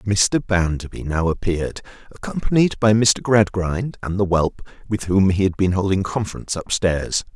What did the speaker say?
Mr. Bounderby now appeared, accompanied by Mr. Gradgrind and the whelp, with whom he had been holding conference upstairs.